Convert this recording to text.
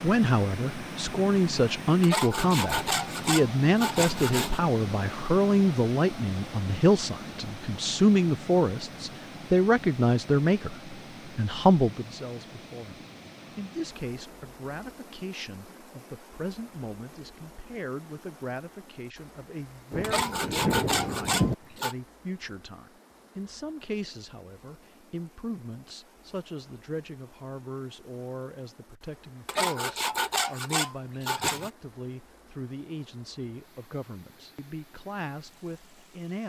When, however, scorning such unequal combat, he had manifested his power by hurling the lightning on the hillsides and consuming the forests, they recognized their maker and humbled themselves before him. In this case, a gratification of the present moment is compared with the gratification of a very distant time at a future time. In some cases, however, improvements, such as the dredging of harbors or as the protecting of forests, are made by men collectively through the agency of government. They be classed with inalienable